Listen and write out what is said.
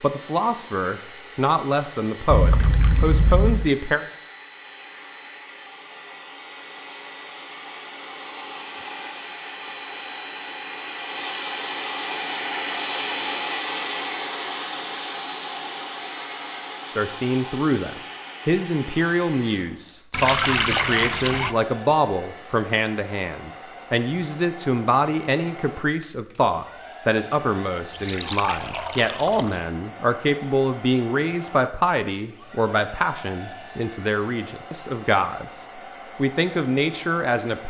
But the philosopher, not less than the poet, postpones the apparent are seen through them. His imperial muse tosses the creation like a bauble from hand to hand, and uses it to embody any caprice of thought that is uppermost in his mind. Yet all men are capable of being raised by piety or by passion into their regions of gods. We think of nature as an apparent